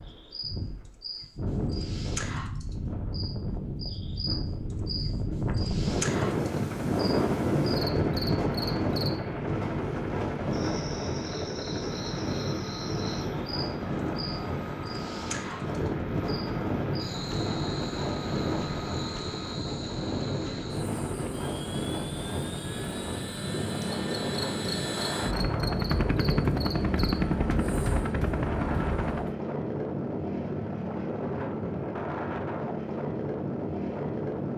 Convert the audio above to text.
(no speech)